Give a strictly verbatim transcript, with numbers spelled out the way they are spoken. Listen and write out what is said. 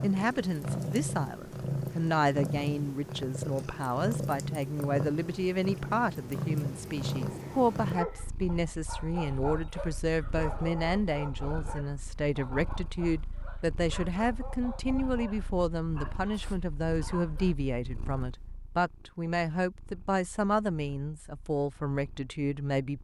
Inhabitants of this island can neither gain riches nor powers by taking away the liberty of any part of the human species, or perhaps be necessary in order to preserve both men and angels in a state of rectitude, that they should have continually before them the punishment of those who have deviated from it. But we may hope that by some other means a fall from rectitude may be